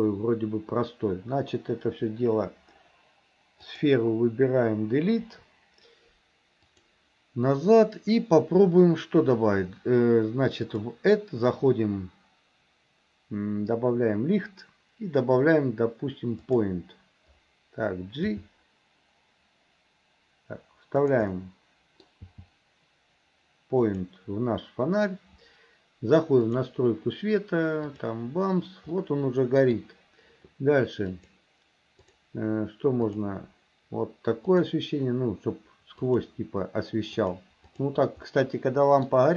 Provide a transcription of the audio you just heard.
вроде бы простой. Значит, это все дело, сферу выбираем Delete, назад и попробуем что добавить. Значит, в Add заходим, добавляем Licht и добавляем, допустим, Point. Так, G. Так, вставляем Point в наш фонарь. Заходим в настройку света, там бамс, вот он уже горит. Дальше, что можно, вот такое освещение, ну, чтобы сквозь типа освещал. Ну так, кстати, когда лампа горит,